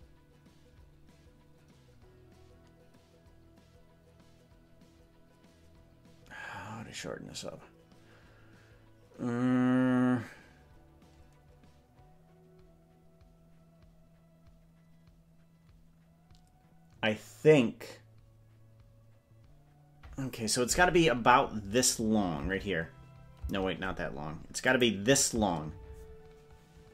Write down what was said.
How to shorten this up? I think... Okay, so it's got to be about this long right here. No, wait, not that long. It's got to be this long.